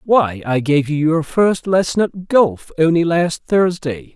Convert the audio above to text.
Why, I gave you your first lesson at golf only last Thursday.